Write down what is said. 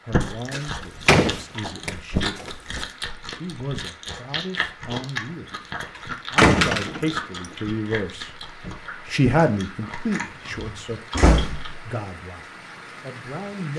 Caroline, exclusive shape. She was the hottest on wheels. I tried hastily to reverse. She had me completely short-circuited. God, wow. A brown